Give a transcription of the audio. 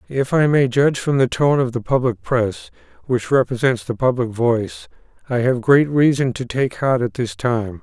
If I may judge from the tone of the public press, which represents the public voice, I have great reason to take heart at this time.